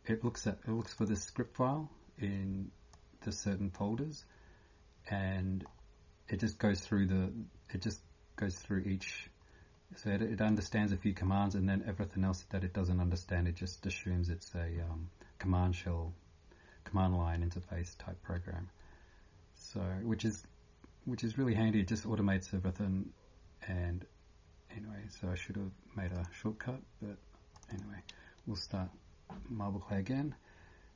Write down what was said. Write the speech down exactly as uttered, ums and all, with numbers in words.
it looks at it looks for this script file in the certain folders, and it just goes through the it just goes through each. So it, it understands a few commands, and then everything else that it doesn't understand, it just assumes it's a um, command shell, command line interface type program. So which is which is really handy. It just automates everything. And anyway, so I should have made a shortcut, but anyway, we'll start MarbleClay again.